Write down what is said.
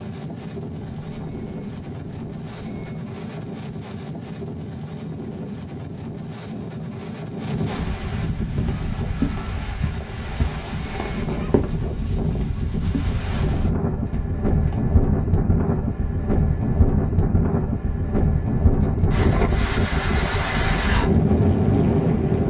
(no speech)